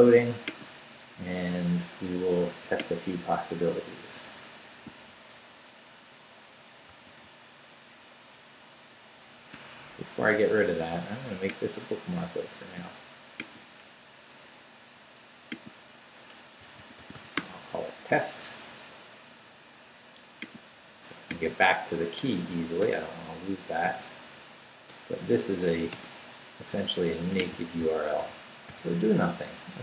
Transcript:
loading, and we will test a few possibilities. Before I get rid of that, I'm going to make this a bookmark for now. I'll call it test. So I can get back to the key easily. I don't want to lose that. But this is essentially a naked URL. So do nothing.